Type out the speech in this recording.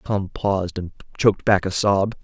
Tom paused and choked back a sob.